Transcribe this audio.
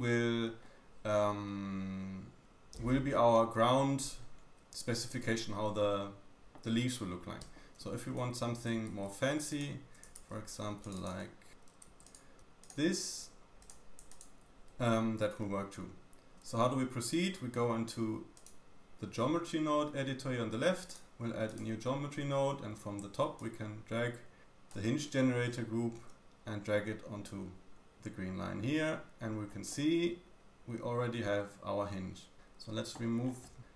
will be our ground specification, how the leaves will look like. So if we want something more fancy, for example like this, that will work too. So how do we proceed? We go into the geometry node editor here on the left. We'll add a new geometry node, and from the top we can drag the hinge generator group and drag it onto the green line here, and we can see we already have our hinge. So let's remove